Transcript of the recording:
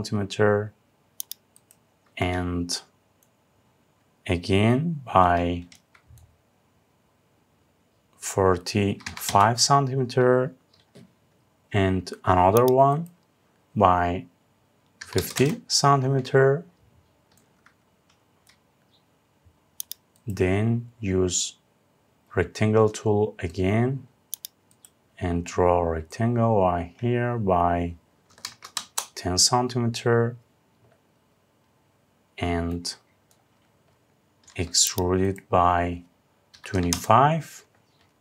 multimeter, and again by 45 centimeter, and another one by 50 centimeter. Then use rectangle tool again and draw a rectangle right here by 10 centimeter and extrude it by 25.